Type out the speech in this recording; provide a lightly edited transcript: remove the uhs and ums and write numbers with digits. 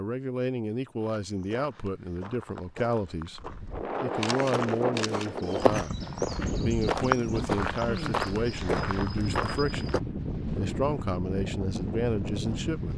Regulating and equalizing the output in the different localities, it can run more nearly full time. Being acquainted with the entire situation can reduce the friction. A strong combination has advantages in shipment.